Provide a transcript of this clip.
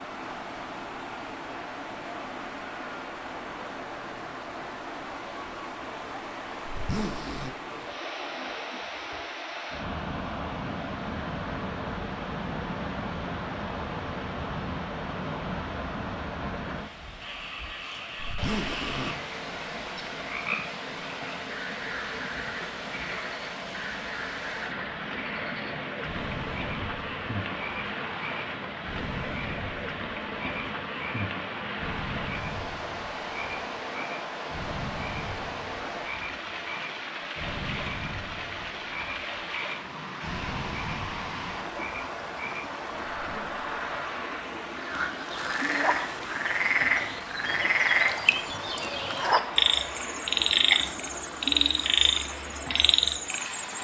(no speech)